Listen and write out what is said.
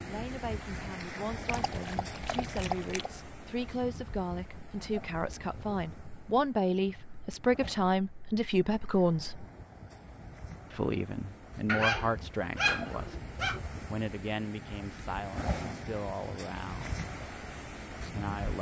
Laying a baking pan with 1 sliced onion, 2 celery roots, 3 cloves of garlic and 2 carrots cut fine, 1 bay leaf, a sprig of thyme and a few peppercorns. Full even, and more heart-strangling was it, when it again became silent and still all around, and I